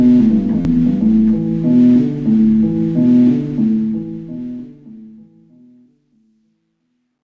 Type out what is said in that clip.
(no speech)